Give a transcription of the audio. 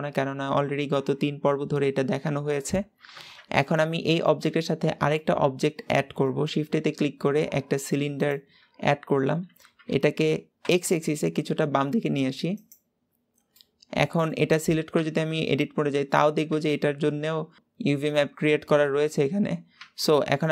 না, কেননা অলরেডি গত 3 পর্ব ধরে এটা দেখানো হয়েছে। এখন আমি এই অবজেক্টের সাথে আরেকটা অবজেক্ট অ্যাড করব। শিফটেতে ক্লিক করে একটা সিলিন্ডার অ্যাড করলাম। এটাকে এক্স অ্যাক্সিসে কিছুটা বাম দিকে নিয়ে আসি। এখন এটা সিলেক্ট করে যদি আমি এডিট করে যাই, তাও দেখব যে এটার জন্যও ইউভি ম্যাপ ক্রিয়েট করা রয়েছে এখানে। সো এখন